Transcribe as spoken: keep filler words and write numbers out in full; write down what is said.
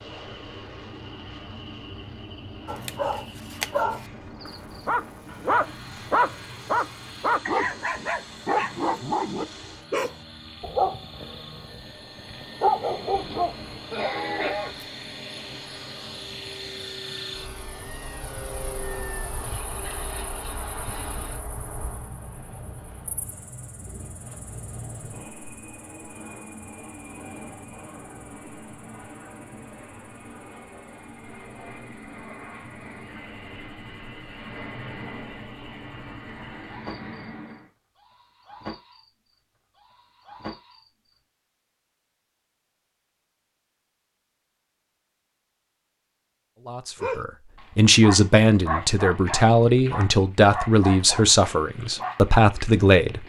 Lots for her, and she is abandoned to their brutality until death relieves her sufferings. The path to the glade.